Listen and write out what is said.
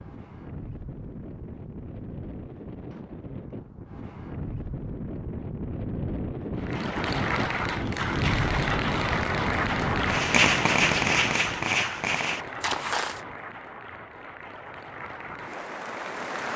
(no speech)